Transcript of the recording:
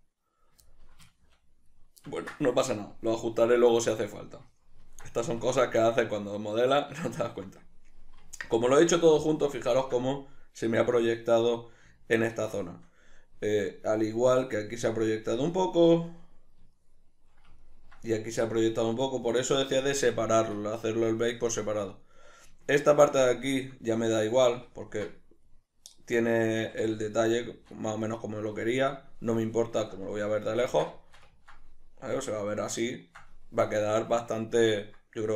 Bueno, no pasa nada. Lo ajustaré luego si hace falta. Estas son cosas que hace cuando modela, no te das cuenta. Como lo he hecho todo junto, fijaros cómo se me ha proyectado en esta zona. Al igual que aquí se ha proyectado un poco. Y aquí se ha proyectado un poco. Por eso decía de separarlo, hacerlo el bake por separado. Esta parte de aquí ya me da igual, porque tiene el detalle más o menos como lo quería. No me importa como lo voy a ver de lejos. Se va a ver así. Va a quedar bastante, yo creo,